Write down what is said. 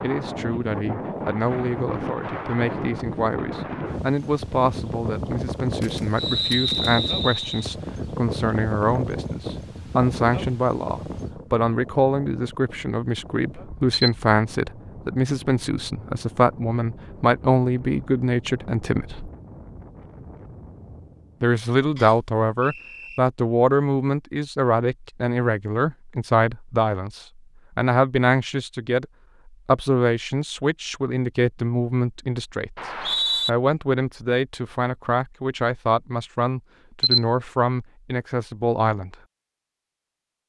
It is true that he had no legal authority to make these inquiries, and it was possible that Mrs. Bensusan might refuse to answer questions concerning her own business, unsanctioned by law. But on recalling the description of Miss Greeb, Lucien fancied that Mrs. Bensusan, as a fat woman, might only be good-natured and timid. There is little doubt, however, that the water movement is erratic and irregular inside the islands, and I have been anxious to get observations which will indicate the movement in the strait. I went with him today to find a crack which I thought must run to the north from Inaccessible Island.